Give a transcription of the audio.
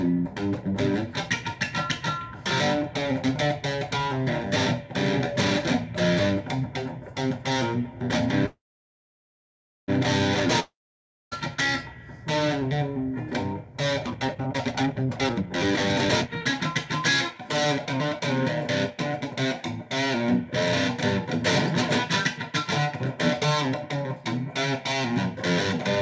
(no speech)